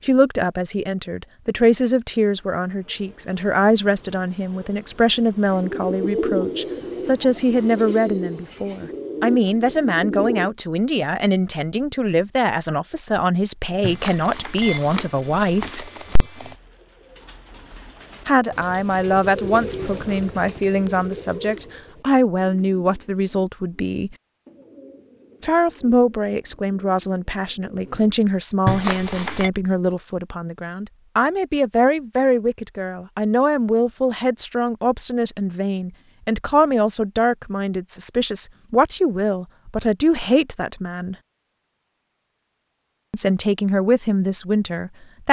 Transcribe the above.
She looked up as he entered. The traces of tears were on her cheeks, and her eyes rested on him with an expression of melancholy reproach, such as he had never read in them before. "I mean that a man going out to India and intending to live there as an officer on his pay cannot be in want of a wife." Had I, my love, at once proclaimed my feelings on the subject, I well knew what the result would be. "Charles Mowbray," exclaimed Rosalind passionately, clenching her small hands and stamping her little foot upon the ground, "I may be a very, very wicked girl. I know I am wilful, headstrong, obstinate, and vain, and call me also dark-minded, suspicious, what you will, but I do hate that man. And taking her with him this winter, that